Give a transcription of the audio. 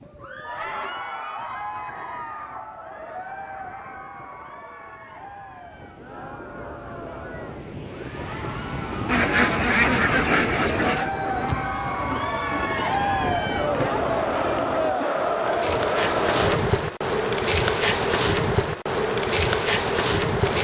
(no speech)